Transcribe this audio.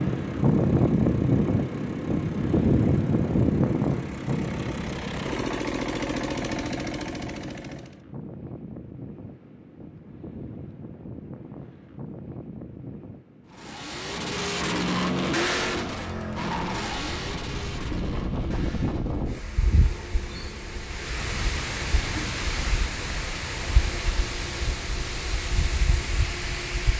(no speech)